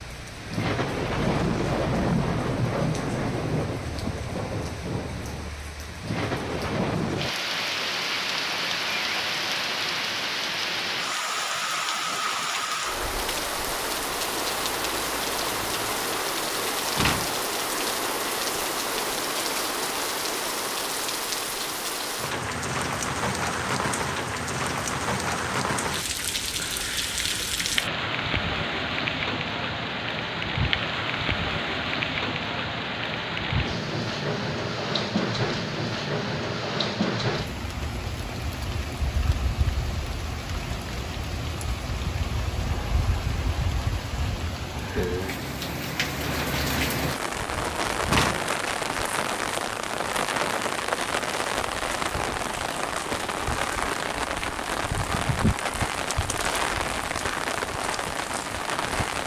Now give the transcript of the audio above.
(no speech)